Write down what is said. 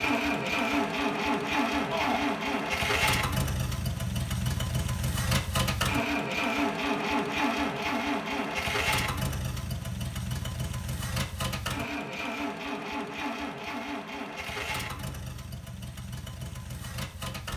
(no speech)